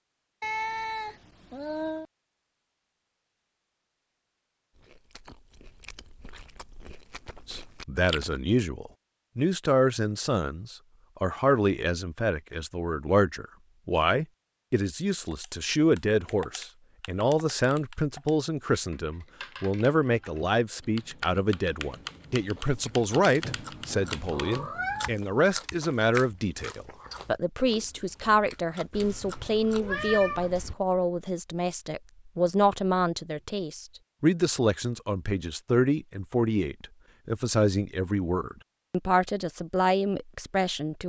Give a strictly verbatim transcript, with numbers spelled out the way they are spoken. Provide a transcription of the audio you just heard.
음. That is unusual. New stars and suns are hardly as emphatic as the word larger. Why? It is useless to shoe a dead horse, and all the sound principles in Christendom will never make a live speech out of a dead one. Get your principles right, said Napoleon, and the rest is a matter of detail. But the priest, whose character had been so plainly revealed by this quarrel with his domestic, was not a man to their taste. Read the selections on pages thirty and forty-eight, emphasizing every word. Imparted a sublime expression to